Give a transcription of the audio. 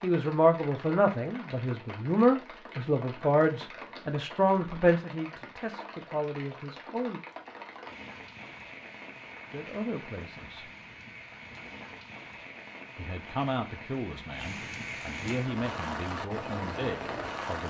He was remarkable for nothing but his good humour, his love of cards, and a strong propensity to test the quality of his own at other places. He had come out to kill this man, and here he met him being brought from the dead of the